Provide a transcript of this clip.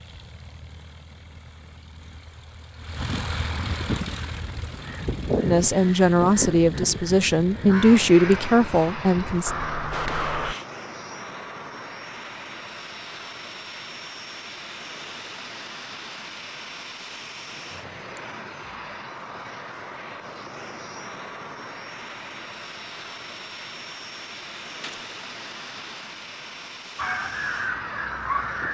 And generosity of disposition induce you to be careful and